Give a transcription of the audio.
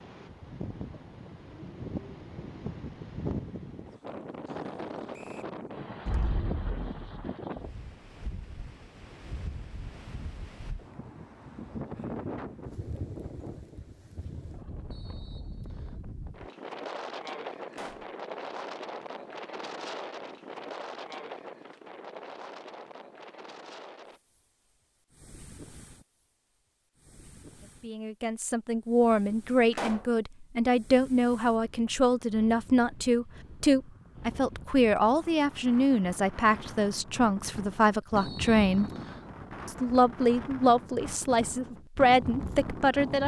Being against something warm and great and good, and I don't know how I controlled it enough not to. I felt queer all the afternoon as I packed those trunks for the 5 o'clock train. Those lovely, lovely slices of bread and thick butter that